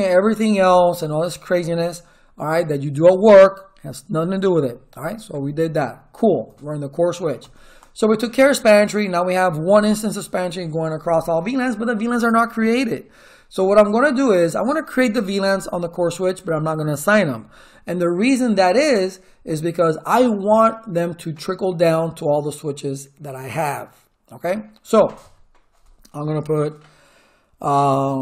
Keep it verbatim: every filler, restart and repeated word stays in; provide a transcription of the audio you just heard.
everything else and all this craziness, all right, that you do at work has nothing to do with it. All right, so we did that. Cool. We're in the core switch. So we took care of span tree. Now we have one instance of span tree going across all V LANs, but the V LANs are not created. So what I'm going to do is I want to create the V LANs on the core switch, but I'm not going to assign them. And the reason that is, is because I want them to trickle down to all the switches that I have. Okay, so I'm going to put... Um,